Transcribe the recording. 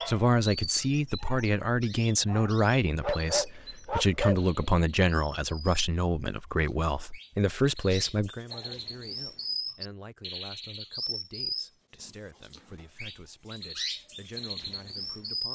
So far as I could see, the party had already gained some notoriety in the place, which had come to look upon the general as a Russian nobleman of great wealth. In the first place, my grandmother is very ill, and unlikely to last another couple of days. To stare at them, for the effect was splendid. The general could not have improved upon